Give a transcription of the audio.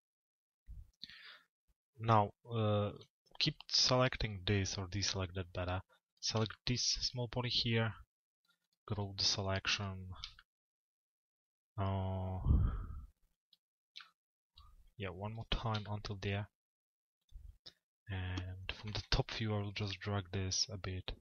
Now keep selecting this or deselect that better. Select this small body here, group the selection. Yeah, one more time until there. And from the top view I will just drag this a bit